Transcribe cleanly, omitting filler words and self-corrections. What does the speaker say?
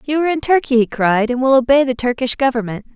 You are in Turkey, he cried, and will obey the Turkish government.